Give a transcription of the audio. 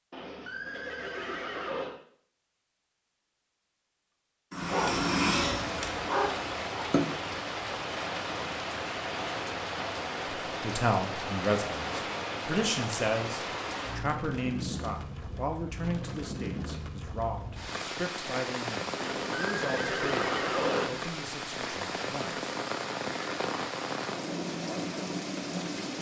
The town and residents. Tradition says a trapper named Scott, while returning to the States, was robbed and stripped by their men. He resolved to pay them by opening a subscription at once.